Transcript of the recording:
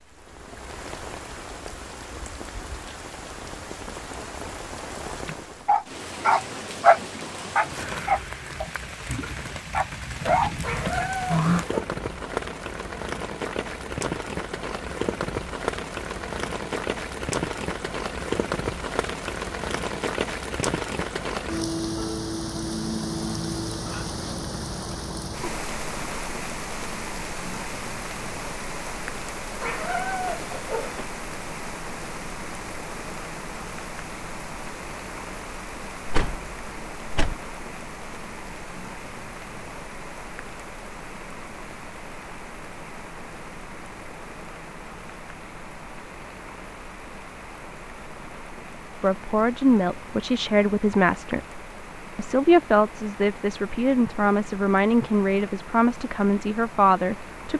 For porridge and milk, which he shared with his master. Sylvia felt as if this repeated promise of reminding Kinraid of his promise to come and see her father took